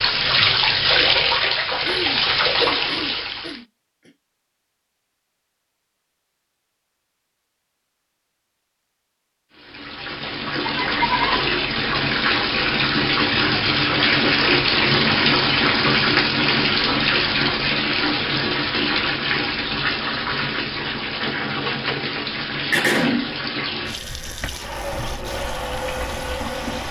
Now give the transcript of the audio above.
(no speech)